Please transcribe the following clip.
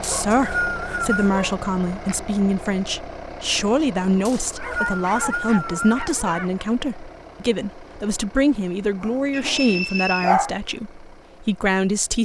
"Sir," said the Marshal calmly and speaking in French, "surely thou knowest that the loss of Helmut does not decide an encounter given that was to bring him either glory or shame from that iron statue." He ground his teeth